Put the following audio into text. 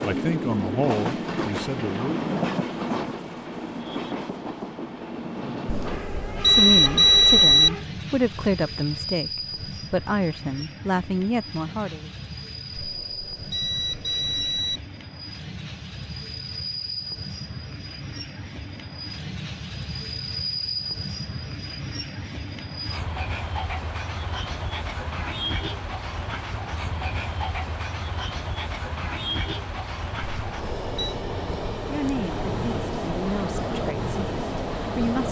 I think, on the whole, you said that we're... Selina, tittering, would have cleared up the mistake, but Ireton, laughing yet more heartily, "Your name admits of no such great secret, for you must